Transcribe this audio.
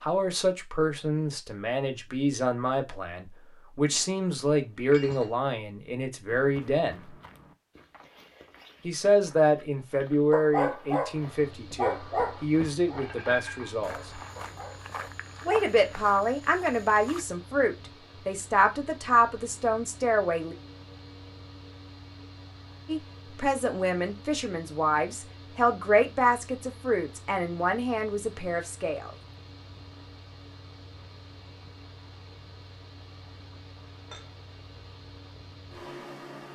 How are such persons to manage bees on my plan, which seems like bearding a lion in its very den? He says that in February 1852, he used it with the best results. Wait a bit, Polly. I'm going to buy you some fruit. They stopped at the top of the stone stairway. Peasant women, fishermen's wives, held great baskets of fruits, and in one hand was a pair of scales.